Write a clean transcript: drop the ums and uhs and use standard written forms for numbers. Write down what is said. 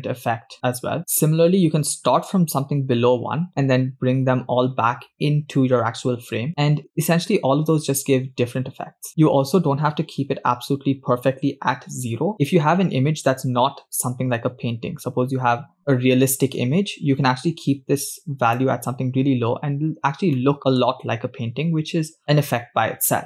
effect as well. Similarly, you can start from something below 1 and then bring them all back into your actual frame. And essentially all of those just give different effects. You also don't have to keep it absolutely perfectly at 0. If you have an image that's not something like a painting, suppose you have a realistic image, you can actually keep this value at something really low and it'll actually look a lot like a painting, which is an effect by itself.